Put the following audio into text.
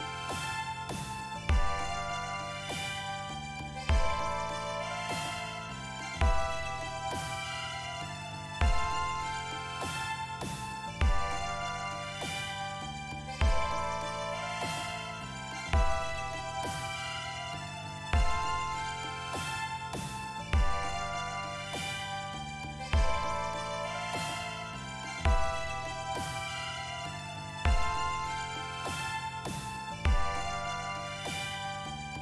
(no speech)